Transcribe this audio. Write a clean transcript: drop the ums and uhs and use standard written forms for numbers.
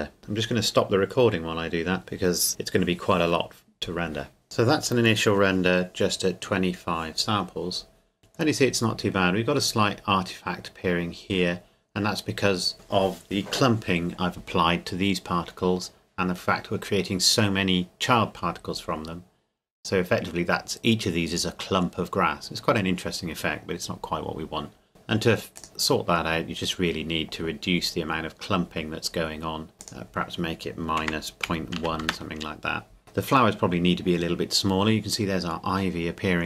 I'm just going to stop the recording while I do that because it's going to be quite a lot to render. So that's an initial render just at 25 samples. And you see it's not too bad. We've got a slight artifact appearing here, and that's because of the clumping I've applied to these particles and the fact we're creating so many child particles from them. So effectively each of these is a clump of grass. It's quite an interesting effect, but it's not quite what we want. And to sort that out, you just really need to reduce the amount of clumping that's going on. Perhaps make it minus 0.1, something like that. The flowers probably need to be a little bit smaller. You can see there's our ivy appearing